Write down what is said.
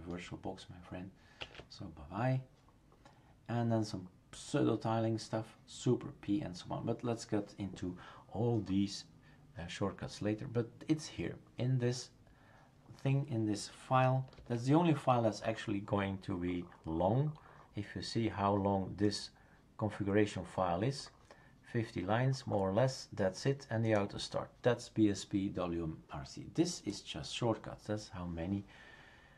VirtualBox, my friend. So bye-bye. And then some pseudo-tiling stuff, Super P and so on. But let's get into all these shortcuts later. But it's here in this thing, in this file. That's the only file that's actually going to be long. If you see how long this configuration file is, 50 lines more or less, that's it. And the auto start, that's BSP WMRC. This is just shortcuts. That's how many